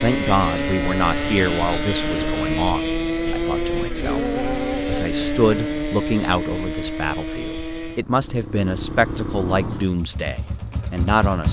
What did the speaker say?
"Thank God we were not here while this was going on," I thought to myself, as I stood looking out over this battlefield. It must have been a spectacle like doomsday, and not on a